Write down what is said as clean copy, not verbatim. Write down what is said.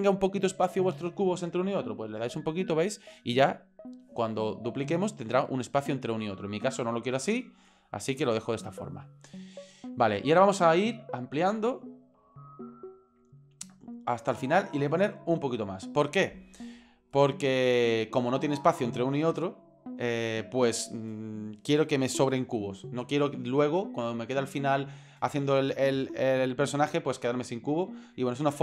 un poquito espacio vuestros cubos entre uno y otro, pues le dais un poquito, ¿veis? Y ya cuando dupliquemos tendrá un espacio entre uno y otro. En mi caso no lo quiero así, así que lo dejo de esta forma. Vale, y ahora vamos a ir ampliando hasta el final y le voy a poner un poquito más. ¿Por qué? Porque como no tiene espacio entre uno y otro, pues quiero que me sobren cubos. No quiero luego, cuando me quede al final haciendo el personaje, pues quedarme sin cubo. Y bueno, es una forma